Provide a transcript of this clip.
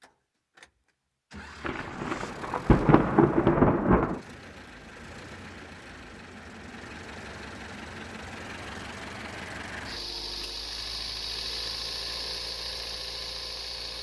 (no speech)